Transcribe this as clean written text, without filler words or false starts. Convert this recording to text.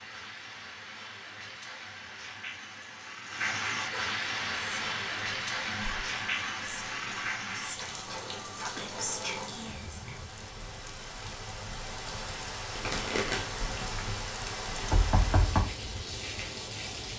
(no speech)